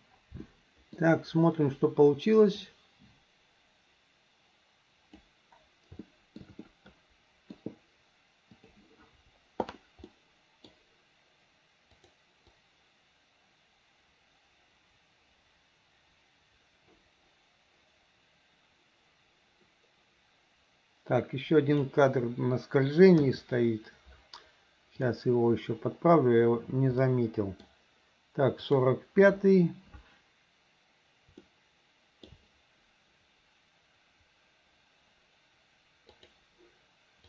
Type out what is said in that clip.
Так, смотрим, что получилось. Так, еще один кадр на скольжении стоит. Сейчас его еще подправлю, я его не заметил. Так, 45-й.